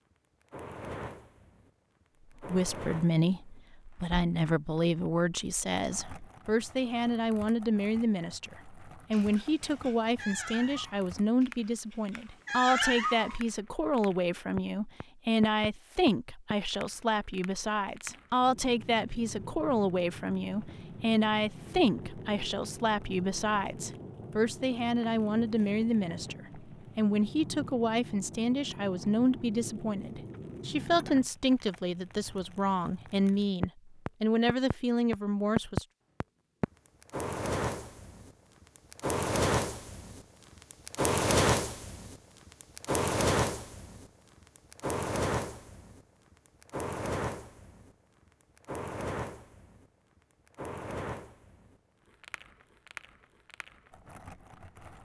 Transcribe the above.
whispered Minnie, but I never believe a word she says. First they had it I wanted to marry the minister, and when he took a wife in Standish, I was known to be disappointed. I'll take that piece of coral away from you, and I think I shall slap you besides. I'll take that piece of coral away from you, and I think I shall slap you besides. First they had it I wanted to marry the minister, and when he took a wife in Standish, I was known to be disappointed. She felt instinctively that this was wrong and mean, and whenever the feeling of remorse was